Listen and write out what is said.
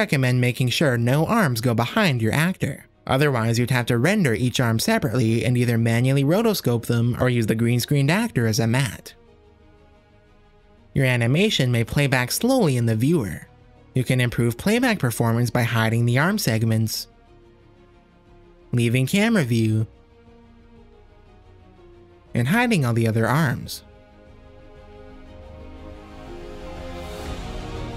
recommend making sure no arms go behind your actor. Otherwise, you'd have to render each arm separately and either manually rotoscope them or use the green screened actor as a matte. Your animation may play back slowly in the viewer. You can improve playback performance by hiding the arm segments, leaving camera view, and hiding all the other arms.